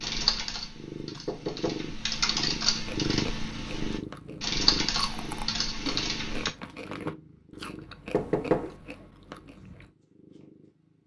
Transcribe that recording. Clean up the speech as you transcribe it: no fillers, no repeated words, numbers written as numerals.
(no speech)